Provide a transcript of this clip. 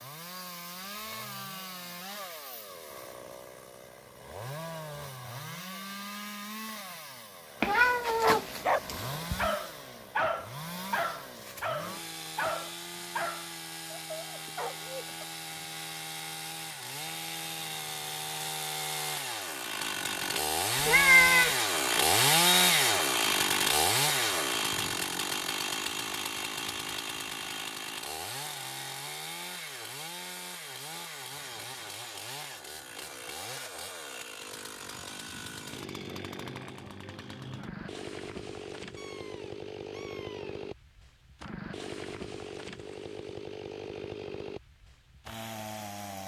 (no speech)